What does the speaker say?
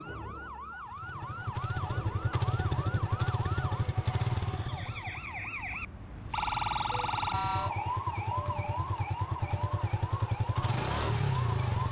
(no speech)